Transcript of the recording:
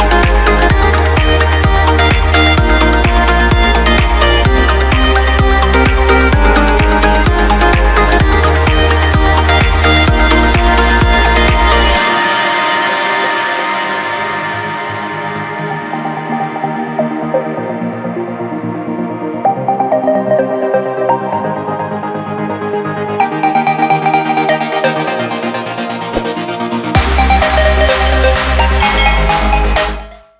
(no speech)